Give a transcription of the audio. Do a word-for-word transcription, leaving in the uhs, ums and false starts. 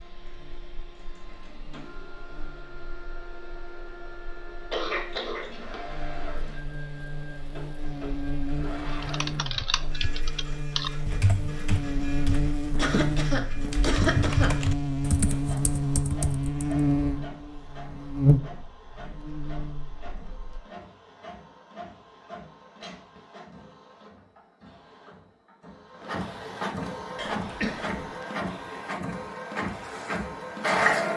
(no speech)